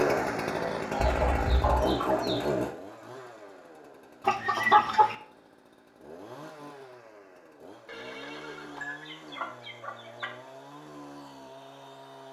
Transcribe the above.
(no speech)